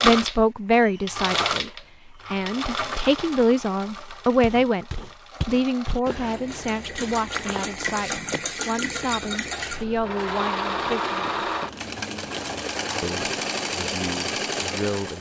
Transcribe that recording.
then spoke very decidedly, and, taking Billy's arm, away they went, leaving poor Pat and Sanch to watch them out of sight, one sobbing, the other whining dismally. As you drilled